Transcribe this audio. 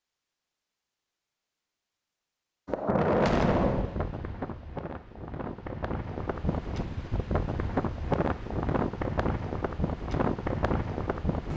(no speech)